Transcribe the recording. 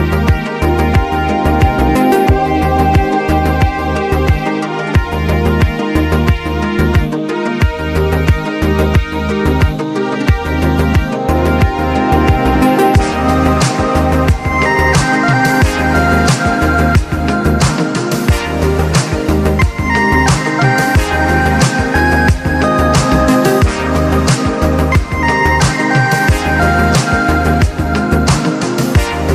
(no speech)